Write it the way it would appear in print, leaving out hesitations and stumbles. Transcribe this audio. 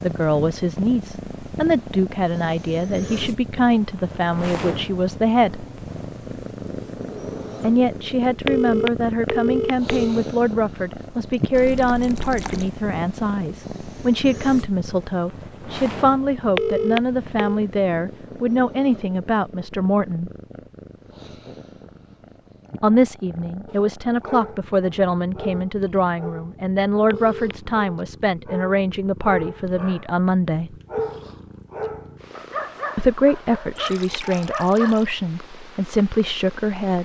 The girl was his niece, and the Duke had an idea that he should be kind to the family of which she was the head. And yet she had to remember that her coming campaign with Lord Rufford must be carried on in part beneath her aunt's eyes. When she had come to Mistletoe, she had fondly hoped that none of the family there would know anything about Mr. Morton. On this evening it was 10 o'clock before the gentlemen came into the drawing room, and then Lord Rufford's time was spent in arranging the party for the meet on Monday. With a great effort she restrained all emotion, and simply shook her head.